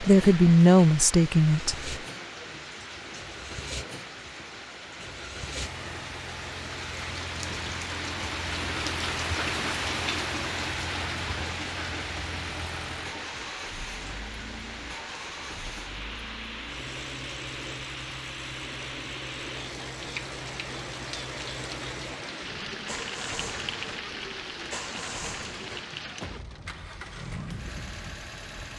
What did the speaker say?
There could be no mistaking it.